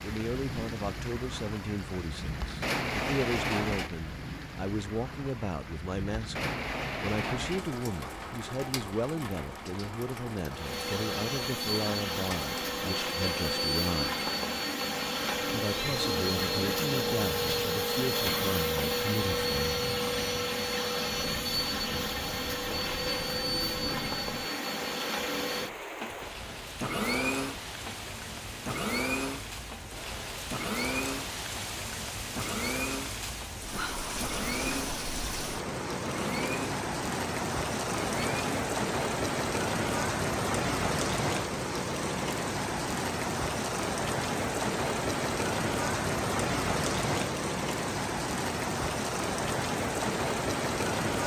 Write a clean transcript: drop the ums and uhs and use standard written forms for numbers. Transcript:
In the early part of October 1746, with the others being opened, I was walking about with my mask on when I perceived a woman whose head was well enveloped in the hood of her mantle getting out of the Ferrara barge, which had just arrived. Could I possibly entertain any doubt as to the fearful crime I had committed for her?